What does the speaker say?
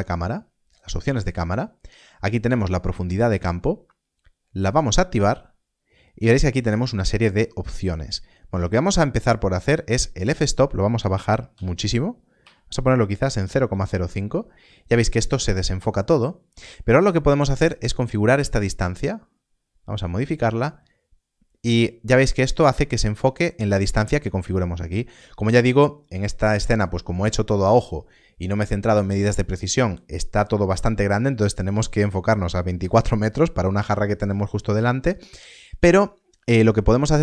cámara, las opciones de cámara. Aquí tenemos la profundidad de campo. La vamos a activar y veréis que aquí tenemos una serie de opciones. Bueno, lo que vamos a empezar por hacer es el f-stop, lo vamos a bajar muchísimo. Vamos a ponerlo quizás en 0,05. Ya veis que esto se desenfoca todo. Pero ahora lo que podemos hacer es configurar esta distancia. Vamos a modificarla. Y ya veis que esto hace que se enfoque en la distancia que configuremos aquí. Como ya digo, en esta escena, pues como he hecho todo a ojo y no me he centrado en medidas de precisión, está todo bastante grande, entonces tenemos que enfocarnos a 24 metros para una jarra que tenemos justo delante. Pero lo que podemos hacer